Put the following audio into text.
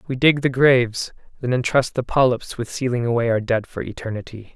We dig the graves, then entrust the polyps with sealing away our debt for eternity.